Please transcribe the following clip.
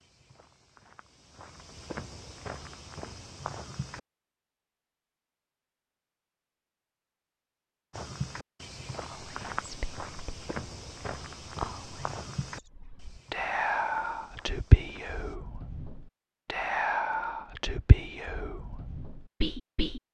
Dare to be you.